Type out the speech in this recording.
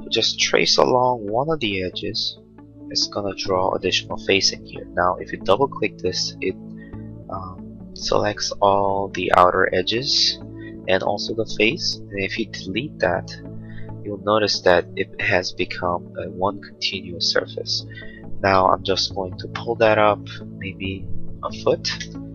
just trace along one of the edges. It's gonna draw additional facing here. Now if you double click this, it selects all the outer edges and also the face, and if you delete that, you'll notice that it has become a one continuous surface. Now I'm just going to pull that up maybe a foot